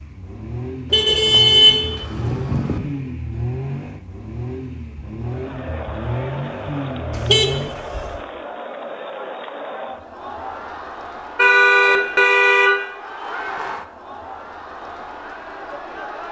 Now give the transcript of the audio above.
(no speech)